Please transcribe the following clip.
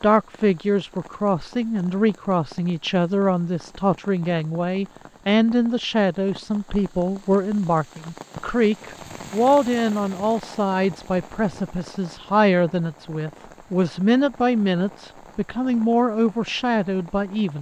Dark figures were crossing and recrossing each other on this tottering gangway, and in the shadows some people were embarking. The creek, walled in on all sides by precipices higher than its width, was minute by minute becoming more overshadowed by evening.